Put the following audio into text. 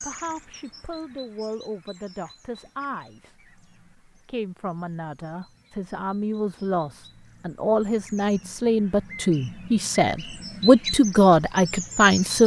Perhaps she pulled the wool over the doctor's eyes, came from another. His army was lost, and all his knights slain but 2. He said, "Would to God I could find so